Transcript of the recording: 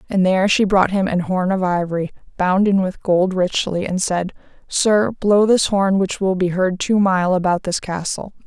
And there she brought him an horn of ivory, bound in with gold richly, and said, Sir, blow this horn, which will be heard 2 miles about this castle.